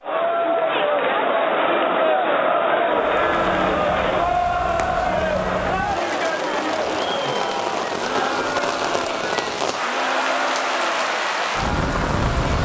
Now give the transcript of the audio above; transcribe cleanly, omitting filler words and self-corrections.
(no speech)